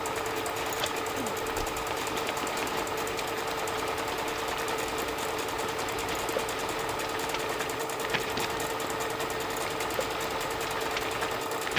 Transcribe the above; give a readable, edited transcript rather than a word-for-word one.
(no speech)